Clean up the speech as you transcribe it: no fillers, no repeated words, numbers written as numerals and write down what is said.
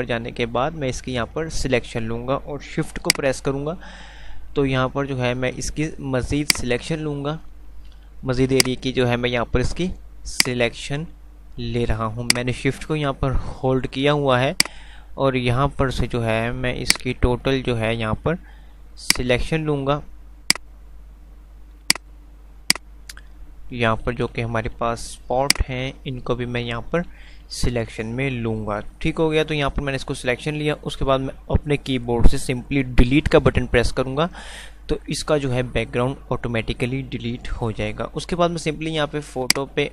जाने के बाद मैं इसकी यहाँ पर सिलेक्शन लूँगा और शिफ्ट को प्रेस करूँगा तो यहाँ पर जो है मैं इसकी मज़ीद सिलेक्शन लूँगा। मज़ीद एरिया की जो है मैं यहाँ पर इसकी सिलेक्शन ले रहा हूँ। मैंने शिफ्ट को यहाँ पर होल्ड किया हुआ है और यहाँ पर से जो है मैं इसकी टोटल जो है यहाँ पर सिलेक्शन लूँगा। यहाँ पर जो कि हमारे पास स्पॉट हैं इनको भी मैं यहाँ पर सिलेक्शन में लूँगा। ठीक हो गया। तो यहाँ पर मैंने इसको सिलेक्शन लिया। उसके बाद मैं अपने कीबोर्ड से सिंपली डिलीट का बटन प्रेस करूँगा तो इसका जो है बैकग्राउंड ऑटोमेटिकली डिलीट हो जाएगा। उसके बाद मैं सिंपली यहाँ पे फ़ोटो पे